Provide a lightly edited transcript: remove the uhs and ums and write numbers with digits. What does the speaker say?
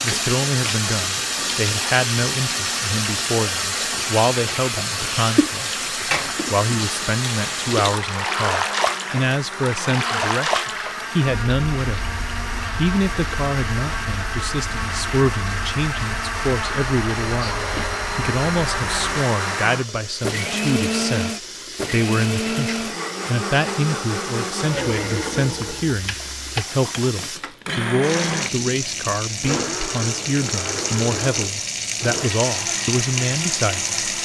This could only have been done. They had no interest in him before them, while they held him at the conclave, while he was spending that 2 hours in the car. And as for a sense of direction, he had none whatever. Even if the car had not been persistently swerving and changing its course every little while, he could almost have sworn, guided by some intuitive sense, that they were in the country, and if that increased or accentuated his sense of hearing, it helped little. The roaring of the race car beat upon his eardrums the more heavily. That was all. There was a man beside him,